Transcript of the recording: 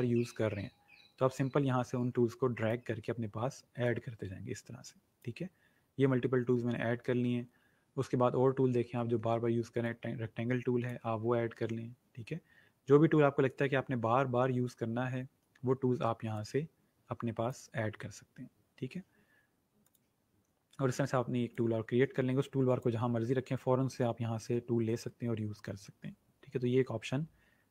Use कर रहे हैं, तो आप सिंपल यहाँ से उन टूल्स को ड्रैग करके अपने पास ऐड करते जाएंगे इस तरह से। ठीक है, ये मल्टीपल टूल्स मैंने ऐड कर लिए हैं। उसके बाद और टूल देखें आप जो बार बार यूज़ करें, रेक्टेंगल टूल है, आप वो ऐड कर लें। ठीक है, जो भी टूल आपको लगता है कि आपने बार बार यूज़ करना है वो टूल्स आप यहाँ से अपने पास ऐड कर सकते हैं। ठीक है, और इस तरह से आपने एक टूल और क्रिएट कर लेंगे। उस टूल बार को जहाँ मर्जी रखें, फ़ौरन से आप यहाँ से टूल ले सकते हैं और यूज़ कर सकते हैं। ठीक है, तो ये एक ऑप्शन